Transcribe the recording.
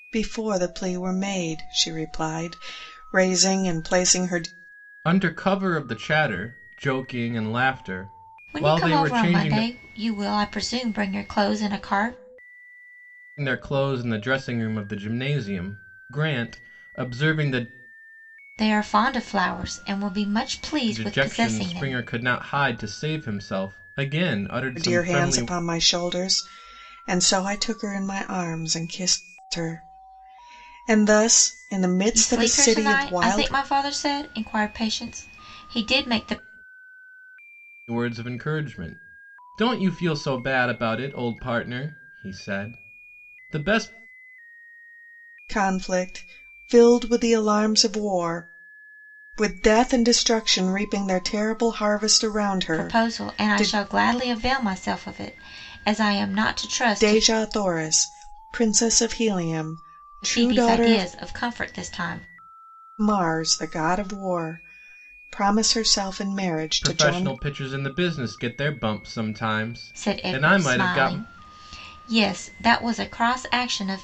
"Before the plea were made," she replied, raising and placing her... Under cover of the chatter, joking, and laughter, when while you come they over were changing on Monday, you will, I presume, bring your clothes in a cart? Their clothes in the dressing room of the gymnasium, Grant, observing that they are fond of flowers and will be much pleased with possessing them. Springer could not hide to save himself, again uttered some dear hands upon my shoulders, and so I took her in my arms and kissed her. And thus, in the midst of a city of wild... I think my father said, inquired Patience. He did make the words of encouragement. "Don't you feel so bad about it, old partner," he said. "The best conflict, filled with the alarms of war, with death and destruction reaping their terrible harvest around her. Proposal, and I shall gladly avail myself of it, as I am not to trust Dejah Thoris, Princess of Helium, true daughter ideas of comfort this time. Mars, the god of war, promise herself in marriage to John. Professional pitchers in the business get their bumps sometimes," said Edward, and I might have gotten. Yes, that was a cross action of